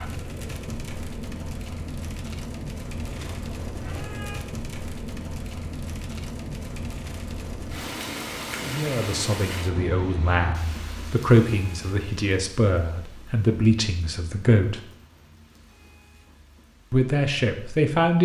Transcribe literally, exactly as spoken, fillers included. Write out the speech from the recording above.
Here are the sobbings of the old man, the croakings of the hideous bird, and the bleatings of the goat. With their ship they found